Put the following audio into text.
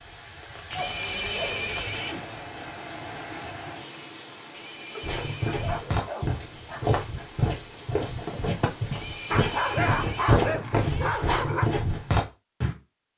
(no speech)